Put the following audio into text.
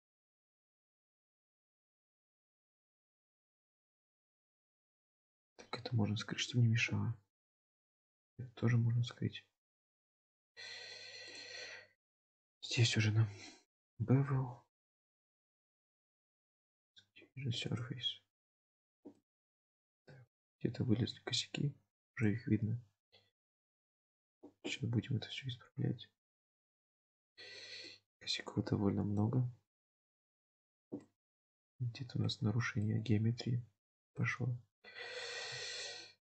Так это можно скрыть, чтобы не мешало. Это тоже можно скрыть. Здесь уже нам bevel. Surface. Где-то вылезли косяки. Уже их видно. Сейчас будем это все исправлять. Косяков довольно много. Где-то у нас нарушение геометрии пошло.